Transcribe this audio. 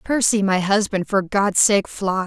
Percy, my husband, for God's sake, flock.